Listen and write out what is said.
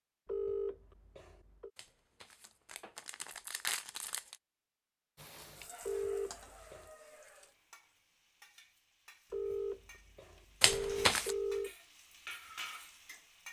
(no speech)